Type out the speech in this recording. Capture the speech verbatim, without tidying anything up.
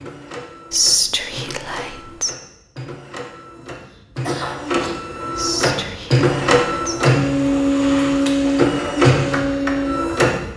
Streetlight. Streetlight.